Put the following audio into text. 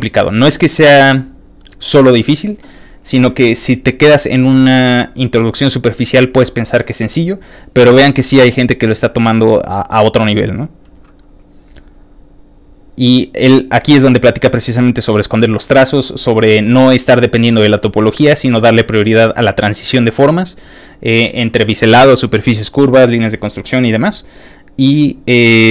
complicado. No es que sea solo difícil, sino que si te quedas en una introducción superficial puedes pensar que es sencillo, pero vean que sí hay gente que lo está tomando a otro nivel, ¿no? Y él aquí es donde platica precisamente sobre esconder los trazos, sobre no estar dependiendo de la topología, sino darle prioridad a la transición de formas entre biselados, superficies curvas, líneas de construcción y demás. Y